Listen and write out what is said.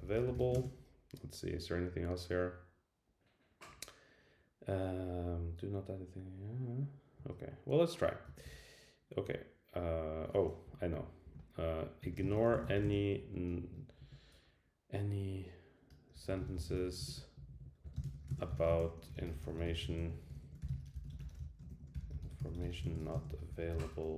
available. Let's see, is there anything else here? Do not anything. Okay, well, let's try. Okay. Oh, I know. Ignore any sentences about information not available